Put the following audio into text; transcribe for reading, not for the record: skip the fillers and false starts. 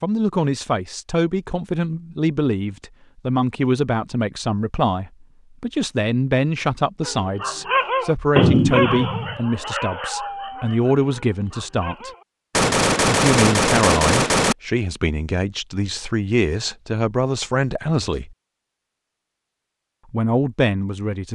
From the look on his face, Toby confidently believed the monkey was about to make some reply. But just then Ben shut up the sides, separating Toby and Mr. Stubbs, and the order was given to start. If you mean Caroline, she has been engaged these 3 years to her brother's friend Annesley. When old Ben was ready to